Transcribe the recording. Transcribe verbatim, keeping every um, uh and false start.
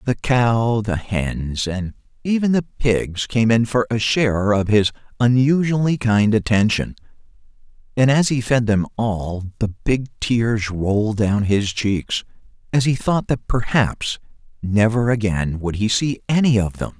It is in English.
The cow, the hens, and even the pigs came in for a share of his unusually kind attention. And as he fed them all, the big tears rolled down his cheeks, as he thought that perhaps never again would he see any of them.